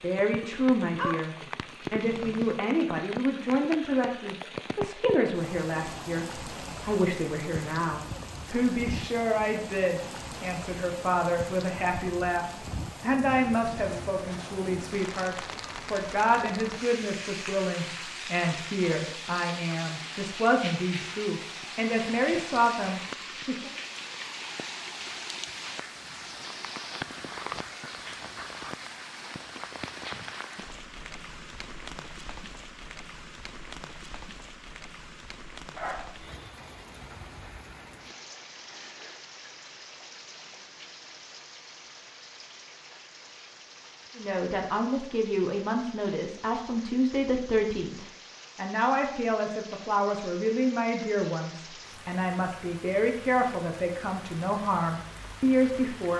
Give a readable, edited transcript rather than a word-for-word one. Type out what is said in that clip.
Very true, my dear. And if we knew anybody, we would join them directly. The Skinners were here last year. I wish they were here now. To be sure I did, answered her father with a happy laugh. And I must have spoken truly, sweetheart, for God in his goodness was willing, and here I am. This was indeed true. And as Mary saw them, know that I must give you a month's notice as from Tuesday the 13th. And now I feel as if the flowers were really my dear ones, and I must be very careful that they come to no harm. 2 years before,